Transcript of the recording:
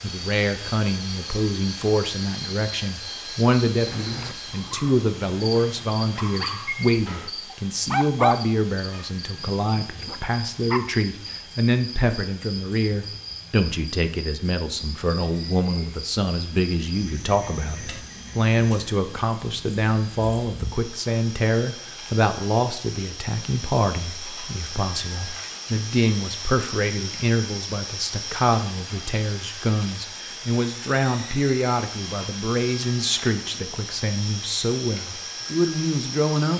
With rare cunning, the opposing force in that direction, one of the deputies and two of the valorous volunteers waited, concealed by beer barrels, until Calliope had passed their retreat, and then peppered him from the rear. "Don't you take it as meddlesome for an old woman with a son as big as you to talk about it." The plan was to accomplish the downfall of the Quicksand Terror without loss to the attacking party, if possible. The din was perforated at intervals by the staccato of the Terror's guns, and was drowned periodically by the brazen screech that Quicksand knew so well. "Good wheels growing up?"